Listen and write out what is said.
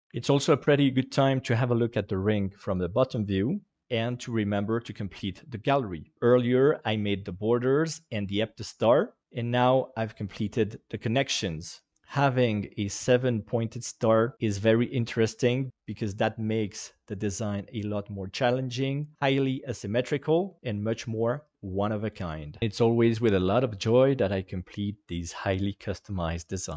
It's also a pretty good time to have a look at the ring from the bottom view and to remember to complete the gallery. Earlier, I made the borders and the empty star, and now I've completed the connections. Having a 7-pointed star is very interesting because that makes the design a lot more challenging, highly asymmetrical, and much more one of a kind. It's always with a lot of joy that I complete these highly customized designs.